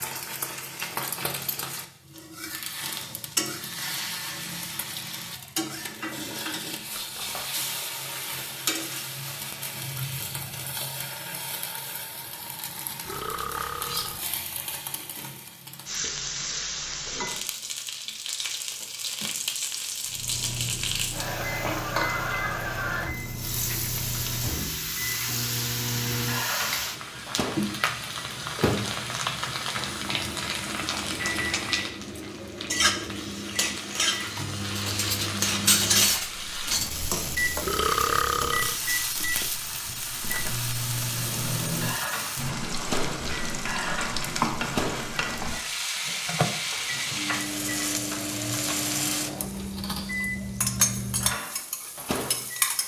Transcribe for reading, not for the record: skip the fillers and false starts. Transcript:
(no speech)